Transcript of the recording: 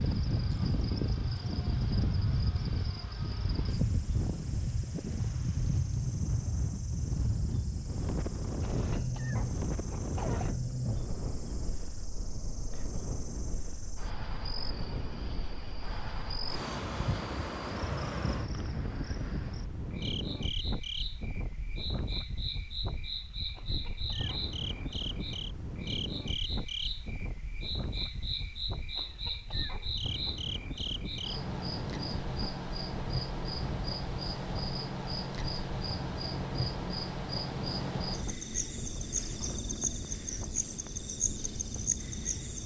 (no speech)